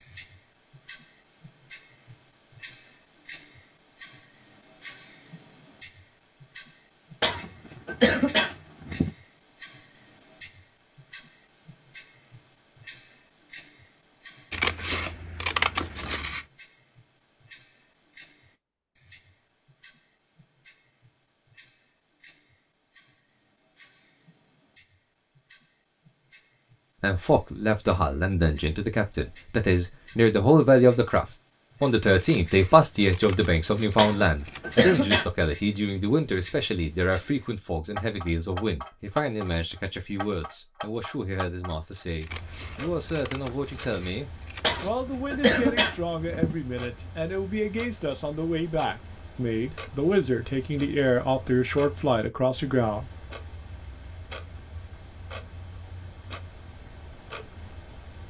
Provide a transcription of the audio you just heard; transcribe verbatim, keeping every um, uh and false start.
And Fok left the hull and dungeon to the captain, that is, near the whole value of the craft. On the thirteenth, they passed the edge of the banks of Newfoundland, a dangerous locality. During the winter especially. There are frequent fogs and heavy gales of wind. He finally managed to catch a few words, and was sure he heard his master say, "You are certain of what you tell me?" "Well, the wind is getting stronger every minute, and it will be against us on the way back, mate, the WHIZZER taking the air after a short flight across the ground."